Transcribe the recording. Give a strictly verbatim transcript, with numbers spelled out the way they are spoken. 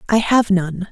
I have none.